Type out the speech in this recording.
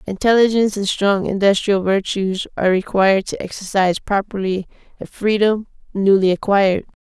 Intelligence and strong industrial virtues are required to exercise properly a freedom newly acquired.